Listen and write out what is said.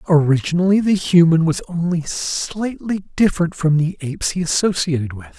Originally, the human was only slightly different from the apes he associated with.